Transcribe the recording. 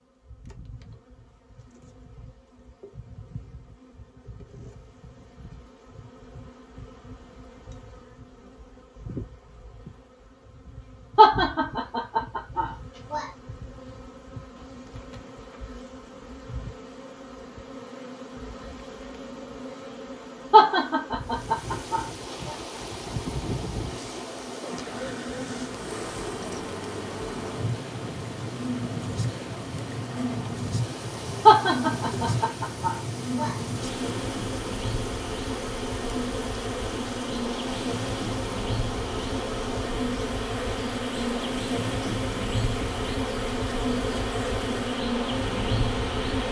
What?